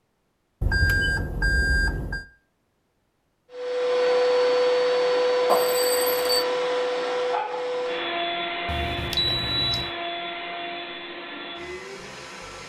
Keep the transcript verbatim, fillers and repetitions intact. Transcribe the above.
(no speech)